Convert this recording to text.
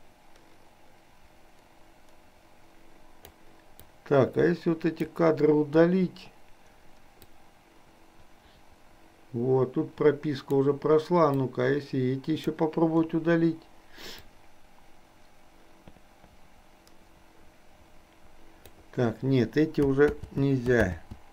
Так, а если вот эти кадры удалить? Вот, тут прописка уже прошла. Ну-ка, а если эти еще попробовать удалить? Так, нет, эти уже нельзя.